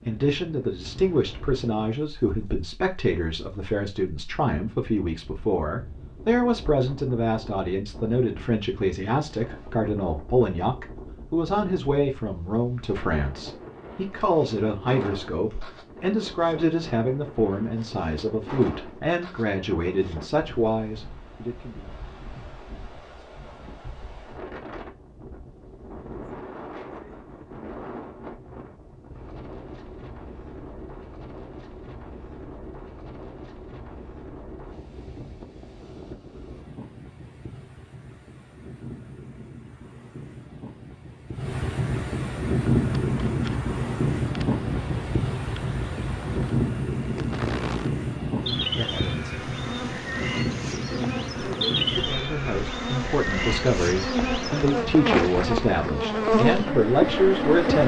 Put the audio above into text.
In addition to the distinguished personages who had been spectators of the fair student's triumph a few weeks before, there was present in the vast audience the noted French ecclesiastic, Cardinal Polignac, who was on his way from Rome to France. He calls it a hydroscope, and describes it as having the form and size of a flute, and graduated in such wise that it can be... important discoveries, and the teacher was established, and her lectures were attended.